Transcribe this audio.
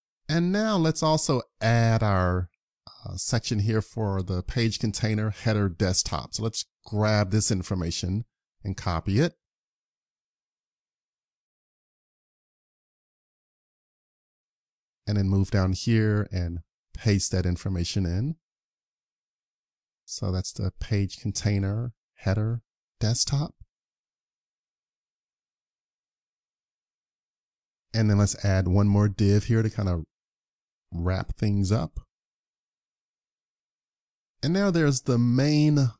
And now let's also add our section here for the page container header desktop. So let's grab this information and copy it. And then move down here and paste that information in. So that's the page container header desktop. And then let's add one more div here to kind of wrap things up. And now there's the main